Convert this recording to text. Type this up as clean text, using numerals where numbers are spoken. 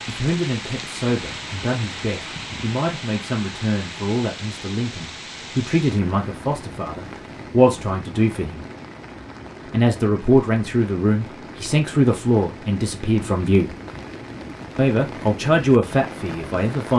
If Herndon had kept sober and done his best, he might have made some return for all that Mr. Lincoln, who treated him like a foster father, was trying to do for him. And as the report rang through the room, he sank through the floor and disappeared from view. However, I'll charge you a fat fee if I ever find